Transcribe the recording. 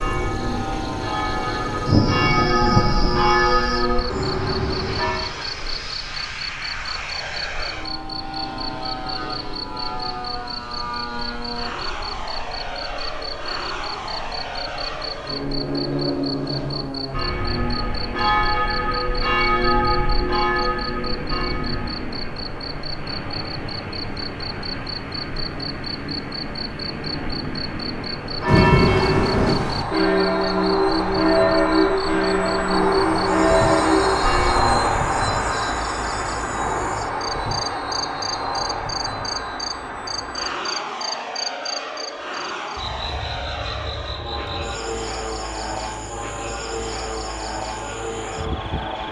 (no speech)